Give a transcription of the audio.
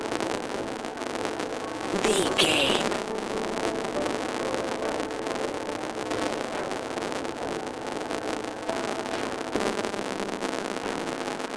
(no speech)